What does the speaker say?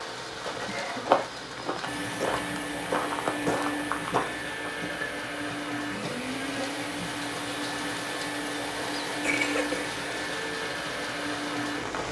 (no speech)